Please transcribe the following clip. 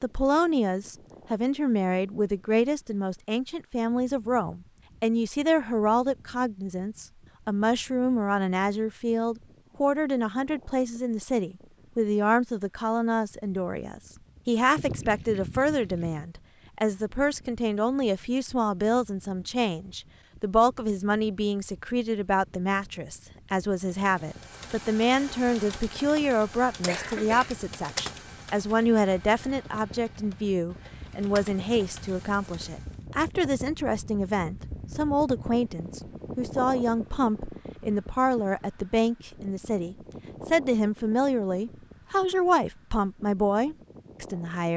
The Polonias have intermarried with the greatest and most ancient families of Rome, and you see their heraldic cognizance, a mushroom or on an azure field, quartered in 100 places in the city, with the arms of the Colonnas and Dorias. He half expected a further demand, as the purse contained only a few small bills and some change, the bulk of his money being secreted about the mattress, as was his habit. But the man turned with peculiar abruptness to the opposite section, as one who had a definite object in view and was in haste to accomplish it. After this interesting event, some old acquaintance, who saw young Pump in the parlor at the bank in the city, said to him familiarly, "How's your wife, Pump, my boy?" In the higher